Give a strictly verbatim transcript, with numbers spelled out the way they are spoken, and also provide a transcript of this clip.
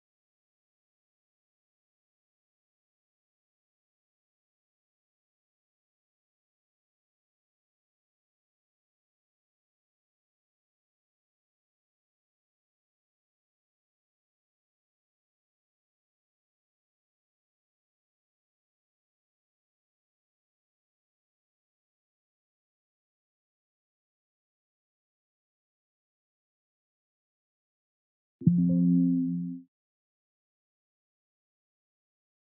(no speech)